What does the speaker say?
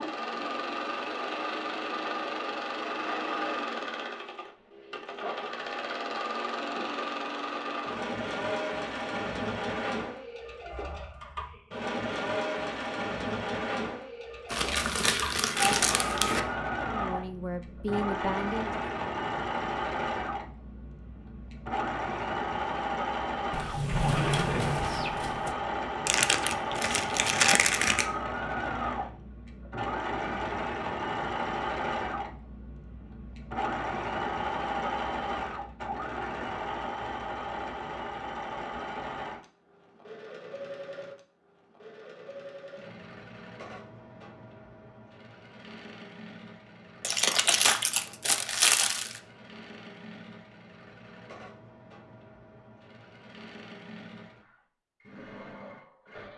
We're being abandoned.